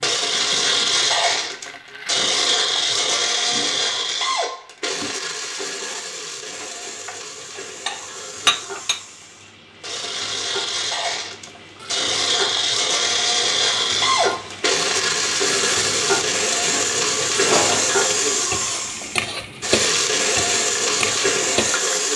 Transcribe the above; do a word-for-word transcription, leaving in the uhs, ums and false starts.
(no speech)